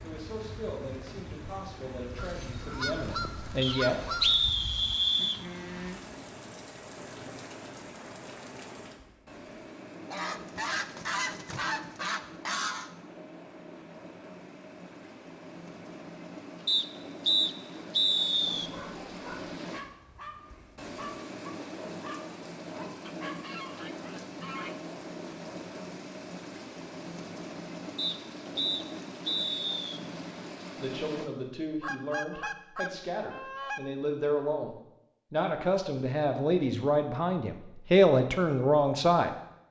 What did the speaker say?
It was so still that it seemed impossible that a tragedy could be imminent. And yet, the children of the two he learned had scattered, and they lived there alone. Not accustomed to have ladies ride behind him, Hale had turned the wrong side.